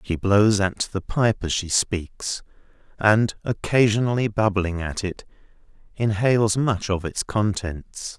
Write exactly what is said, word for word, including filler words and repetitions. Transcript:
He blows at the pipe as she speaks, and, occasionally bubbling at it, inhales much of its contents.